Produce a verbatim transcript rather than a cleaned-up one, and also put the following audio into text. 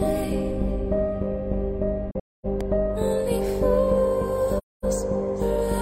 (no speech)